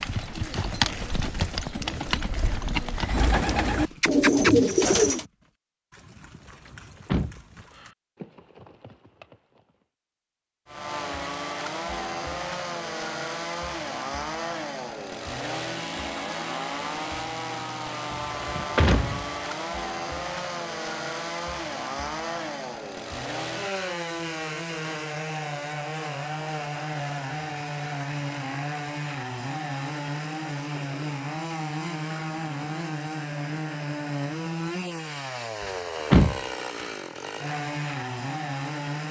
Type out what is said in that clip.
(no speech)